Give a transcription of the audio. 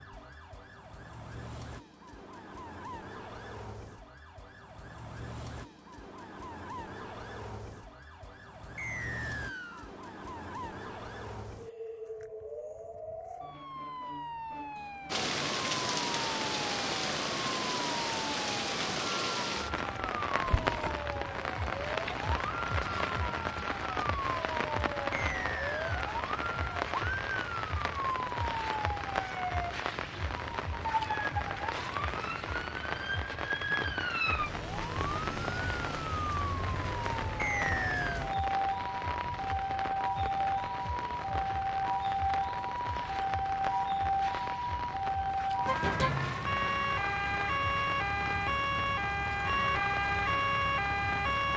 (no speech)